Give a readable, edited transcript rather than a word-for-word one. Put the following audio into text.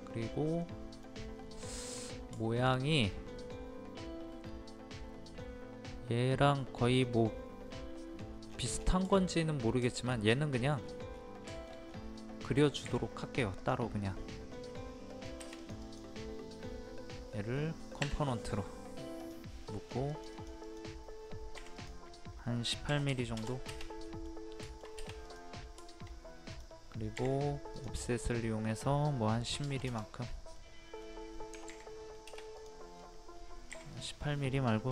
그리고 모양이 얘랑 거의 뭐 비슷한 건지는 모르겠지만 얘는 그냥 그려주도록 할게요. 따로 그냥 얘를 컴포넌트로 묶고 한 18mm 정도, 그리고 옵셋을 이용해서 뭐 한 10mm 만큼, 18mm 말고